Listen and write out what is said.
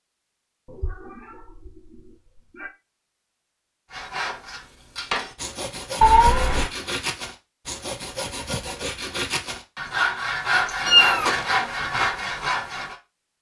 (no speech)